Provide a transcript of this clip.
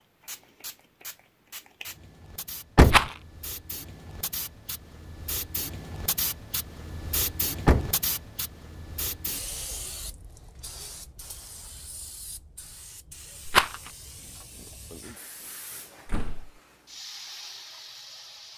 (no speech)